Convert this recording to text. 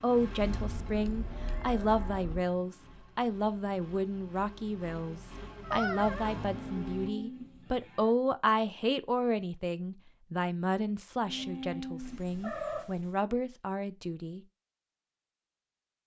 O gentle spring, I love thy rills, I love thy wooden rocky rills, I love thy budsome beauty, but oh, I hate o'er anything Thy mud and slush, O gentle spring, when rubbers are a duty.